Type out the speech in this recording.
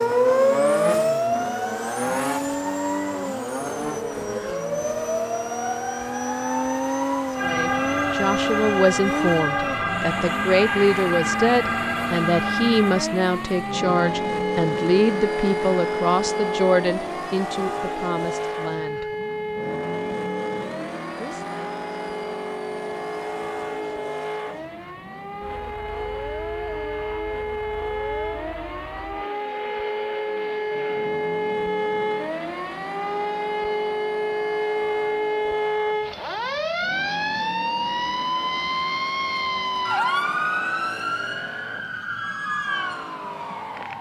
Joshua was informed that the great leader was dead and that he must now take charge and lead the people across the Jordan into the promised land.